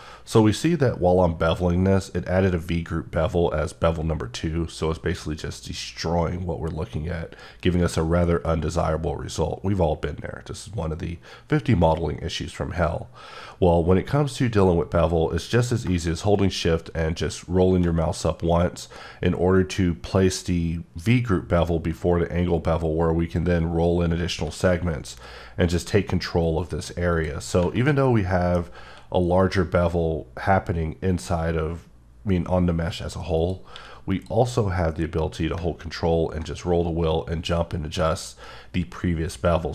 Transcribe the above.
So we see that while I'm beveling this, it added a V-group bevel as bevel number 2. So it's basically just destroying what we're looking at, giving us a rather undesirable result. We've all been there. This is one of the 50 modeling issues from hell. Well, when it comes to dealing with bevel, it's just as easy as holding shift and just rolling your mouse up once in order to place the V-group bevel before the angle bevel, where we can then roll in additional segments and just take control of this area. So even though we have a larger bevel happening inside of, on the mesh as a whole, we also have the ability to hold control and just roll the wheel and jump and adjust the previous bevels.